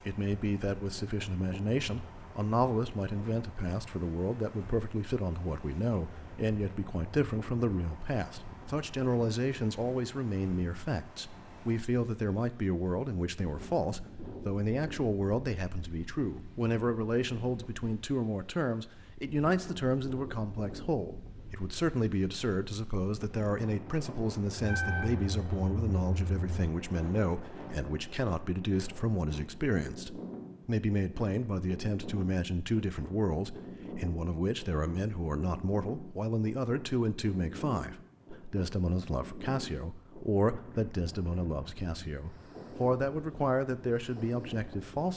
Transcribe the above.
It may be that with sufficient imagination, a novelist might invent a past for the world that would perfectly fit onto what we know, and yet be quite different from the real past. Such generalizations always remain mere facts. We feel that there might be a world in which they were false, though in the actual world they happen to be true. Whenever a relation holds between two or more terms, it unites the terms into a complex whole. It would certainly be absurd to suppose that there are innate principles in the sense that babies are born with a knowledge of everything which men know, and which cannot be deduced from what is experienced. May be made plain by the attempt to imagine two different worlds, in one of which there are men who are not mortal, while in the other 2 and 2 make 5. Desdemona's love for Cassio, or that Desdemona loves Cassio. For that would require that there should be objective falsehood